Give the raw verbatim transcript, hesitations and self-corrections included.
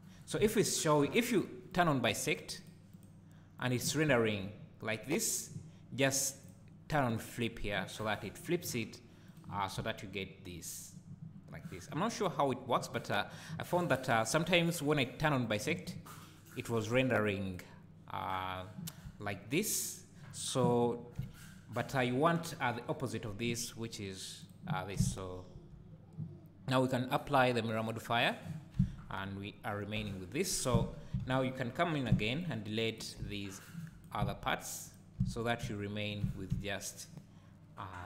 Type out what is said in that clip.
So if we show, if you turn on bisect and it's rendering like this, just turn on flip here so that it flips it, uh, so that you get this like this. I'm not sure how it works, but uh, I found that uh, sometimes when I turn on bisect, it was rendering uh, like this. So, but I want uh, the opposite of this, which is uh, this. So now we can apply the mirror modifier, and we are remaining with this. So now you can come in again and delete these other parts so that you remain with just uh,